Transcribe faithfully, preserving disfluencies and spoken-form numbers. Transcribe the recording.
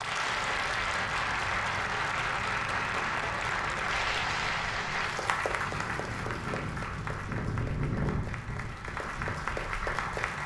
(no speech)